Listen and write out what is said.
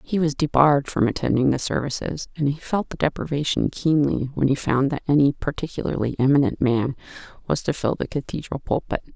He was debarred from attending the services, and he felt the deprivation keenly when he found that any particularly eminent man was to fill the cathedral pulpit.